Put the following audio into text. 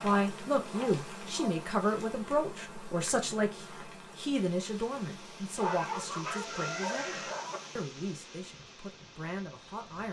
Why, look, you, she may cover it with a brooch, or such like heathenish adornment, and so walk the streets as brave as ever. At the very least, they should have put the brand of a hot iron